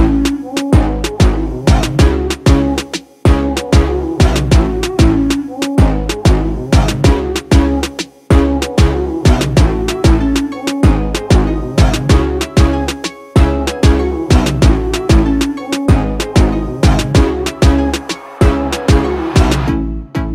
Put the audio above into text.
(no speech)